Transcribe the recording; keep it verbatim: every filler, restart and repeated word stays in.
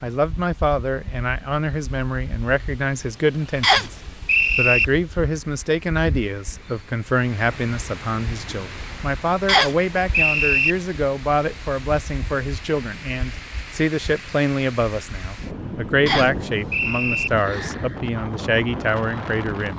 I loved my father, and I honor his memory and recognize his good intentions, but I grieve for his mistaken ideas of conferring happiness upon his children. My father, away back yonder, years ago, bought it for a blessing for his children, and see the ship plainly above us now, a gray-black shape among the stars up beyond the shaggy towering crater rim.